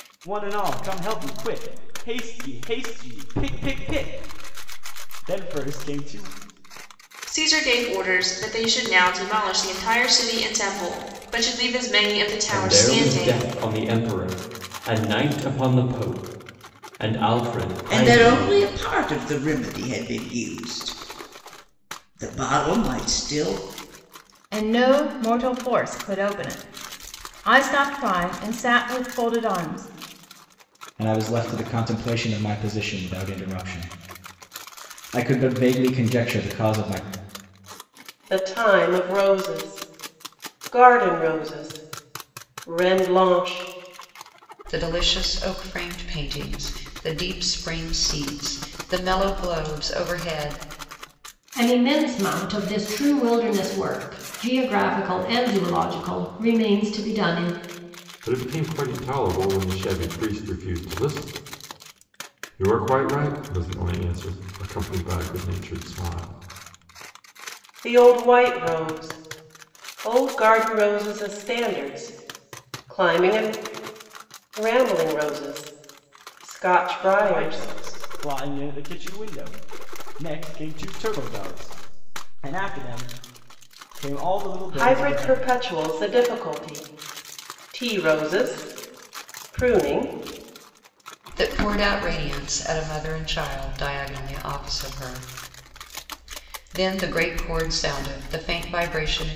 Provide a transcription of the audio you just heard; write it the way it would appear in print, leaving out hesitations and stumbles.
One and all, come help me quick. Haste ye, pick. Then first came 2. Caesar gave orders that they should now demolish the entire city and temple, but should leave as many of the towers standing. There was death on the emperor, and night upon the pope, and Alfred. And that only a part of the remedy had been used. The bottle might still. And no mortal force could open it. I stopped crying and sat with folded arms. And I was left to the contemplation of my position without interruption. I could but vaguely conjecture the cause of my... The time of roses. Garden roses. Reine Blanche. The delicious oak-framed paintings. The deep spring seats. The mellow globes overhead. An immense amount of this true wilderness work, geographical and zoological, remains to be done in... But it became quite intolerable when the shabby priest refused to listen. You are quite right, was the only answer, accompanied by a good-natured smile. The old white rose. Old garden roses as standards. Climbing and rambling roses. Scotch briars. Flying in at the kitchen window. Next came 2 turtle doves. And after them came all the little birds. Hybrid perpetuals, the difficulty. Tea roses. Pruning. That poured out radiance at a mother and child diagonally opposite her. Then the great chord sounded, the faint vibration